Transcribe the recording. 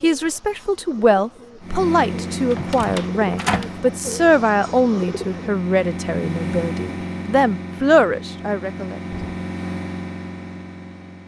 He is respectful to wealth, polite to acquired rank, but servile only to hereditary nobility. Them flourished, I recollect.